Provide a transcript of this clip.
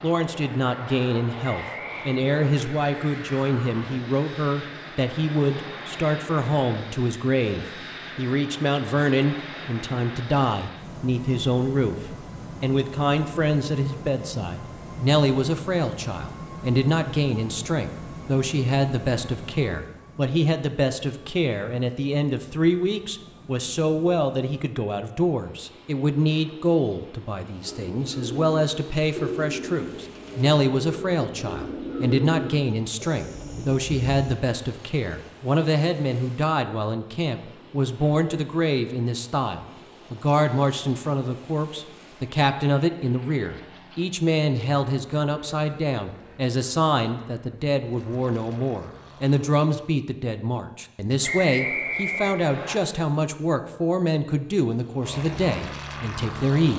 Lawrence did not gain in health, and ere his wife would join him, he wrote her that he would start for home to his grave. He reached Mount Vernon in time to die 'neath his own roof, and with kind friends at his bedside. Nellie was a frail child, and did not gain in strength, though she had the best of care. But he had the best of care, and at the end of 3 weeks was so well that he could go out of doors. It would need gold to buy these things, as well as to pay for fresh troops. Nellie was a frail child, and did not gain in strength, though she had the best of care. One of the headmen who died while in camp was borne to the grave in this style. A guard marched in front of the corpse, the captain of it in the rear. Each man held his gun upside down, as a sign that the dead would war no more, and the drums beat the dead march. In this way he found out just how much work 4 men could do in the course of a day, and take their ease.